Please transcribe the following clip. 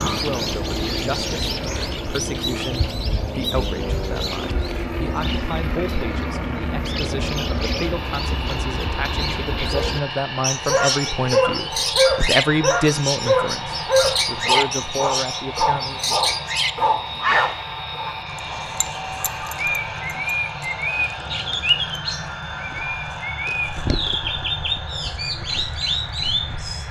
dwells over the injustice, persecution, the outrage of that lie. He occupied whole pages in the exposition of the fatal consequences attaching to the possession of that mind from every point of view, with every dismal inference, with words of horror at the apparent result.